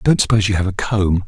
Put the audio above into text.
Don't suppose you have a comb?